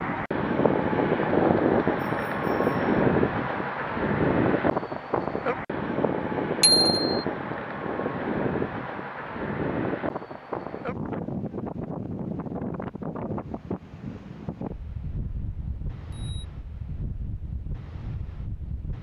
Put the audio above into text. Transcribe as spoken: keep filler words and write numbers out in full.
(no speech)